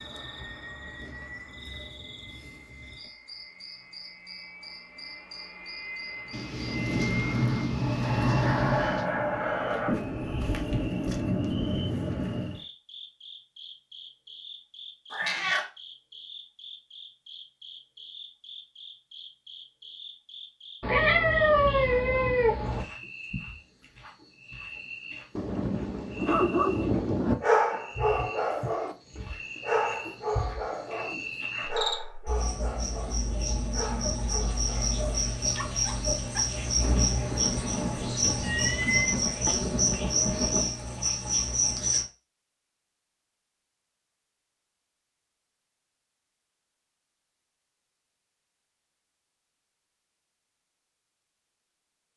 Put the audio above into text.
(no speech)